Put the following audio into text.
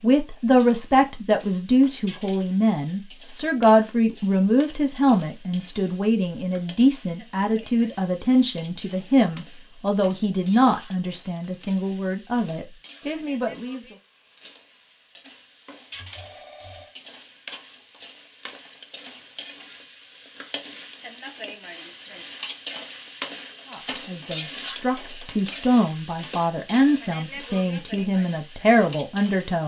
With the respect that was due to holy men, Sir Godfrey removed his helmet and stood waiting in a decent attitude of attention to the hymn, although he did not understand a single word of it. Give me but leave to... as though struck to stone by Father Anselm's saying to him in a terrible undertone,